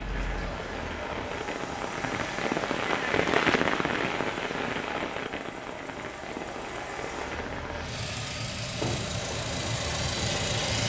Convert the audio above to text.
(no speech)